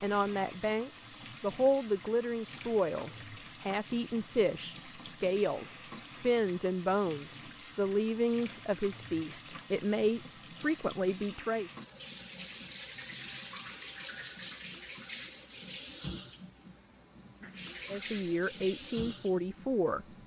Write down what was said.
and on that bank, behold the glittering spoil, half-eaten fish, scales, fins and bones, the leavings of his feast. It may frequently be traced. As the year 1844,